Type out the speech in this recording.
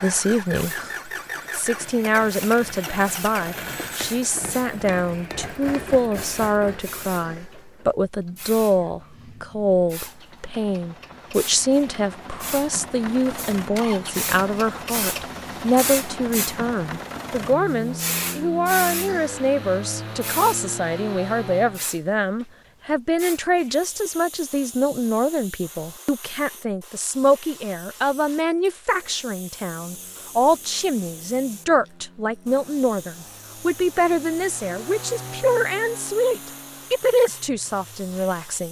this evening. 16 hours at most had passed by. She sat down, too full of sorrow to cry, but with a dull, cold pain, which seemed to have pressed the youth and buoyancy out of her heart, never to return. The Gormans, who are our nearest neighbors to call society, and we hardly ever see them, have been in trade just as much as these Milton Northern people. You can't think the smoky air of a manufacturing town, all chimneys and dirt like Milton Northern, would be better than this air, which is pure and sweet, if it is too soft and relaxing.